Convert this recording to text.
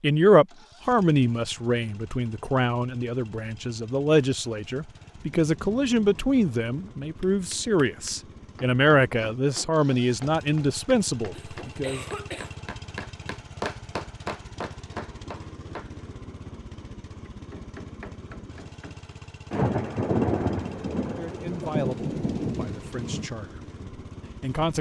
In Europe, harmony must reign between the Crown and the other branches of the legislature, because a collision between them may prove serious. In America, this harmony is not indispensable, because inviolable by the French Charter. In consequence,